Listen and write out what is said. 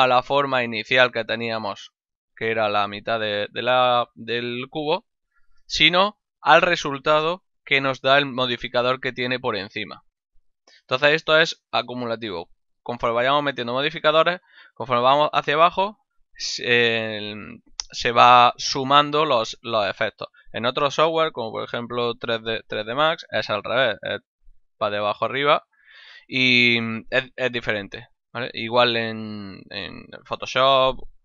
a la forma inicial que teníamos, que era la mitad del cubo, sino al resultado que nos da el modificador que tiene por encima. Entonces esto es acumulativo. Conforme vayamos metiendo modificadores, conforme vamos hacia abajo, se va sumando los efectos. En otros software, como por ejemplo 3D Max, es al revés, es para de abajo arriba y es diferente, ¿vale? Igual en Photoshop